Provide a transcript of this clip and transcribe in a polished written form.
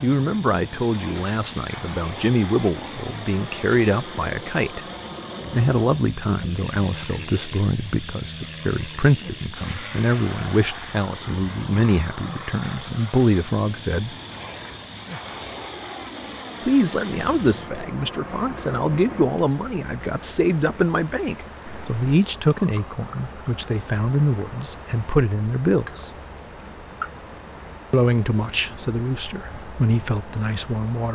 You remember I told you last night about Jimmy Wibblewobble being carried up by a kite. They had a lovely time, though Alice felt disappointed because the fairy prince didn't come, and everyone wished Alice and Lulu many happy returns, and Bully the Frog said, "Please let me out of this bag, Mr. Fox, and I'll give you all the money I've got saved up in my bank." So they each took an acorn, which they found in the woods, and put it in their bills. "Blowing too much," said the rooster, when he felt the nice warm water